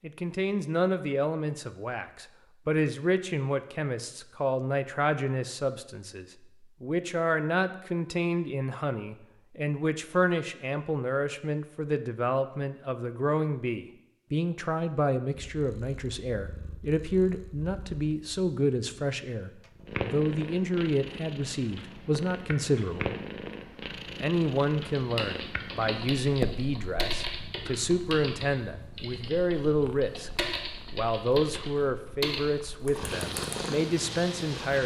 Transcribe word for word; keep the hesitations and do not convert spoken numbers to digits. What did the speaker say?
It contains none of the elements of wax, but is rich in what chemists call nitrogenous substances, which are not contained in honey, and which furnish ample nourishment for the development of the growing bee. Being tried by a mixture of nitrous air, it appeared not to be so good as fresh air, though the injury it had received was not considerable. Anyone can learn, by using a bee dress, to superintend them with very little risk, while those who are favorites with them may dispense entirely.